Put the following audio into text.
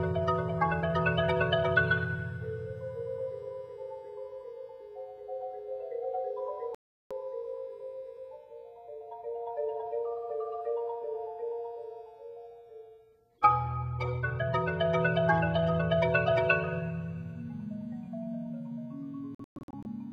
(no speech)